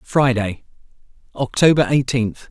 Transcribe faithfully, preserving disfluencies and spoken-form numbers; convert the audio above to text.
Friday, October eighteenth.